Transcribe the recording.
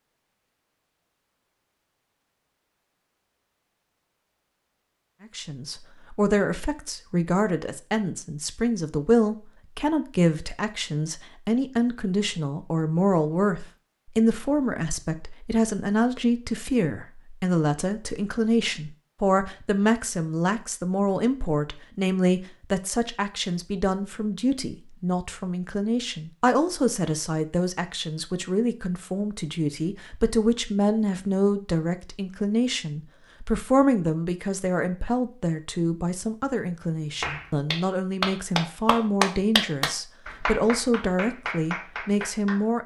Actions, or their effects regarded as ends and springs of the will, cannot give to actions any unconditional or moral worth. In the former aspect it has an analogy to fear, in the latter to inclination. For the maxim lacks the moral import, namely, that such actions be done from duty, not from inclination. I also set aside those actions which really conform to duty, but to which men have no direct inclination, performing them because they are impelled thereto by some other inclination. Not only makes him far more dangerous, but also directly makes him more